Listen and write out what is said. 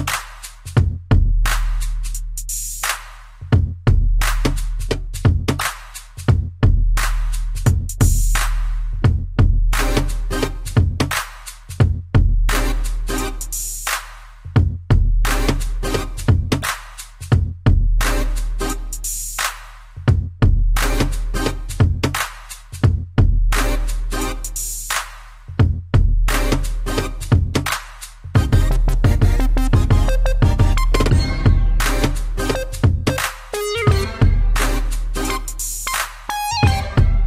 (no speech)